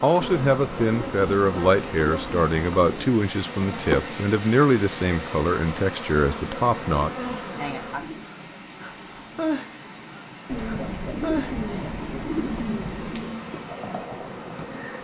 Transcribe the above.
All should have a thin feather of light hair starting about 2 inches from the tip and of nearly the same color and texture as the top knot.